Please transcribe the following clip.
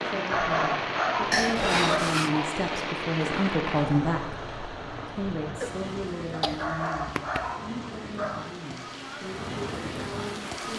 Many steps before his uncle called him back. He waited slowly.